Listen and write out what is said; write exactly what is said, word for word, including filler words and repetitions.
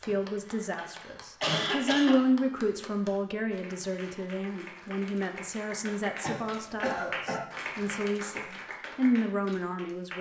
field was disastrous. His unwilling recruits from Bulgaria deserted to him when he met the Saracens at Sebastopol in Cilicia, and the Roman army was